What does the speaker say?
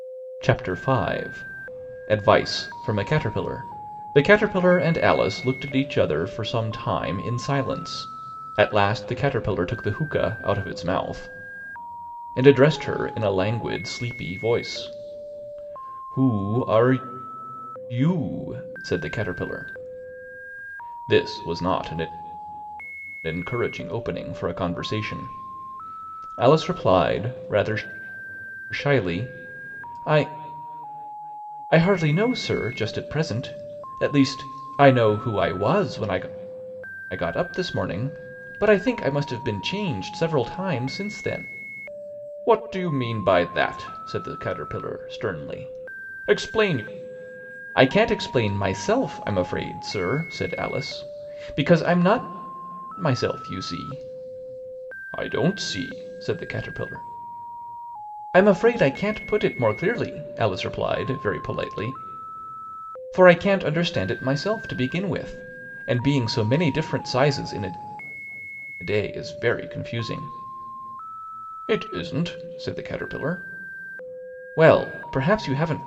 Chapter 5 Advice from a Caterpillar. The Caterpillar and Alice looked at each other for some time in silence. At last the Caterpillar took the hookah out of its mouth, and addressed her in a languid, sleepy voice. "Who are you?" said the Caterpillar. This was not an encouraging opening for a conversation. Alice replied, rather shyly, I hardly know, sir, just at present. At least, I know who I was when I got up this morning, but I think I must have been changed several times since then." "What do you mean by that?" said the Caterpillar sternly. "Explain." "I can't explain myself, I'm afraid, sir," said Alice, "because I'm not myself, you see." "I don't see," said the Caterpillar. "I'm afraid I can't put it more clearly," Alice replied, very politely, "for I can't understand it myself to begin with, and being so many different sizes in a day is very confusing." "It isn't," said the Caterpillar. "Well, perhaps you haven't